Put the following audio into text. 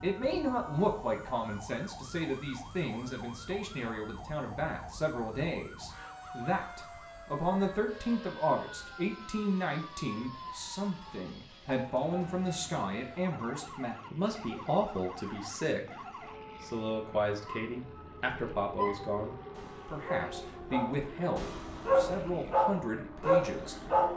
It may not look like common sense to say that these things have been stationary over the town of Bath several days. That, upon the 13th of August, 1819, something had fallen from the sky at Amherst, Mass. It must be awful to be sick, soliloquized Katie, after Papa was gone. Perhaps they withheld several hundred pages.